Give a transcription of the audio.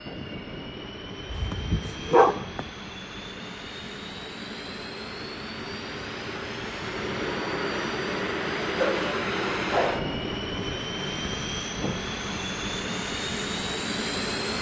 (no speech)